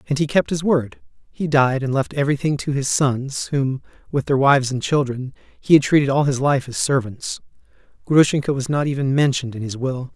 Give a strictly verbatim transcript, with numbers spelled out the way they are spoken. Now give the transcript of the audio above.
And he kept his word. He died and left everything to his sons, whom, with their wives and children, he had treated all his life as servants. Grushenka was not even mentioned in his will.